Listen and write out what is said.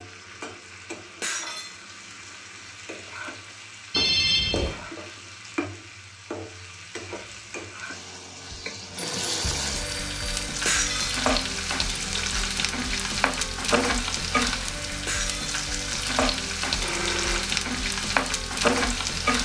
(no speech)